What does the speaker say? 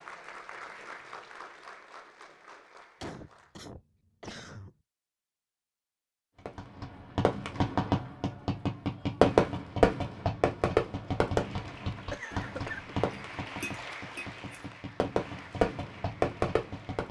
(no speech)